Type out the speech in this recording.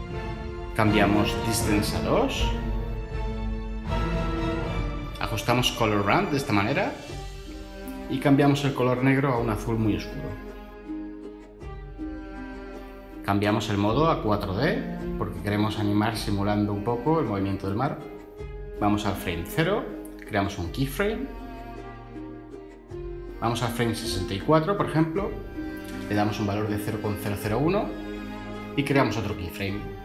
Cambiamos Distance a 2. Ajustamos Color Ramp de esta manera. Y cambiamos el color negro a un azul muy oscuro. Cambiamos el modo a 4D porque queremos animar simulando un poco el movimiento del mar. Vamos al frame 0, creamos un keyframe. Vamos al frame 64, por ejemplo. Le damos un valor de 0,001 y creamos otro keyframe.